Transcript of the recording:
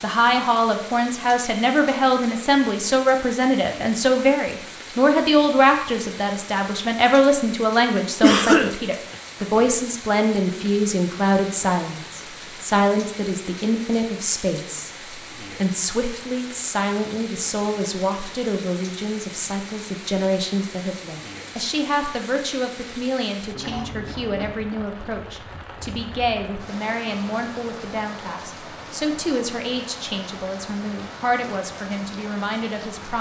The high hall of Horn's house had never beheld an assembly so representative and so varied, nor had the old rafters of that establishment ever listened to a language so encyclopedic. The voices blend and fuse in clouded silence, silence that is the infinite of space. And swiftly, silently, the soul is wafted over regions of cycles of generations that have lived. As she hath the virtue of the chameleon to change her hue at every new approach, to be gay with the merry and mournful with the downcast, so too is her age changeable as her mood. Hard it was for him to be reminded of his promise